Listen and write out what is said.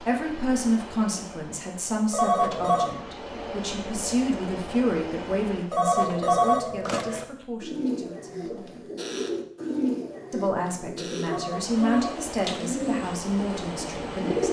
Every person of consequence had some separate object, which he pursued with a fury that Waverley considered as altogether disproportionate to its importance. The aspect of the matter as he mounted the staircase of the house in Mortimer Street the next